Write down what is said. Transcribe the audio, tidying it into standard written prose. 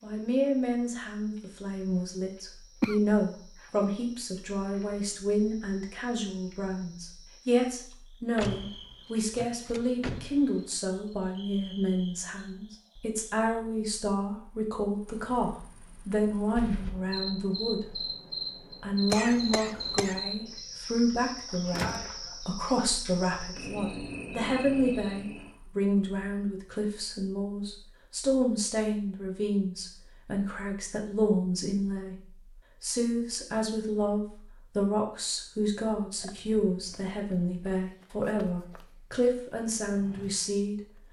By mere men's hand the flame was lit, we know, from heaps of dry waste whin and casual brands. Yet, no, we scarce believe it kindled so by mere men's hands. Its arrowy star recalled the car, then winding round the wood, and lime rock grey threw back the ray across the rapid flood. The heavenly bay, ringed round with cliffs and moors, storm-stained ravines, and crags that lawns inlay, soothes as with love the rocks whose God secures the heavenly bay. Forever, cliff and sand recede,